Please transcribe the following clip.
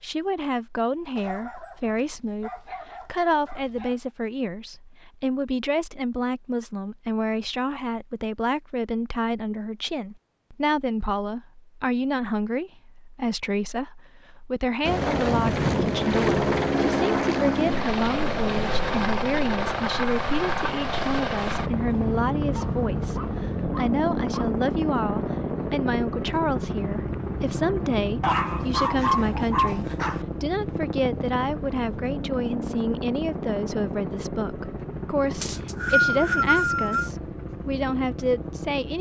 She would have golden hair, very smooth, cut off at the base of her ears, and would be dressed in black muslin and wear a straw hat with a black ribbon tied under her chin. "Now then, Paula, are you not hungry?" asked Teresa, with her hand on the lock of the kitchen door. She seemed to forget her long voyage and her weariness as she repeated to each one of us in her melodious voice, "I know I shall love you all, and my Uncle Charles here. If some day you should come to my country, do not forget that I would have great joy in seeing any of those who have read this book. Of course, if she doesn't ask us, we don't have to say anything."